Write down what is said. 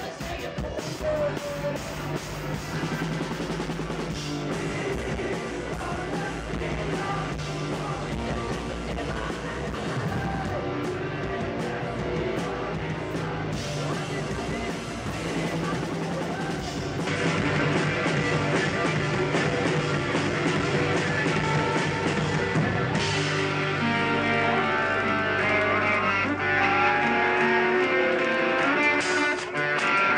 (no speech)